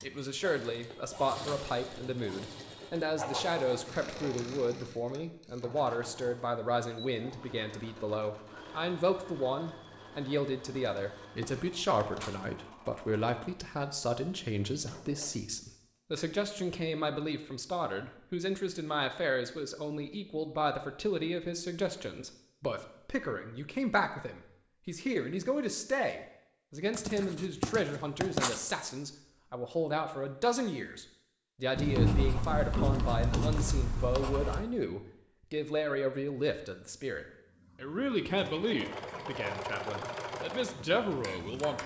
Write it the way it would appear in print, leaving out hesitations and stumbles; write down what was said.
It was assuredly a spot for a pipe and a mood, and as the shadows crept through the wood before me, and the water stirred by the rising wind began to beat below, I invoked the one and yielded to the other. It's a bit sharper tonight, but we're likely to have sudden changes at this season. The suggestion came, I believe, from Stoddard, whose interest in my affairs was only equalled by the fertility of his suggestions. But, Pickering, you came back with him. He's here, and he's going to stay. As against him and his treasure hunters and assassins, I will hold out for 12 years. The idea of being fired upon by an unseen foe would, I knew, give Larry a real lift of the spirit. I really can't believe, began the chaplain, that Miss Devereaux will want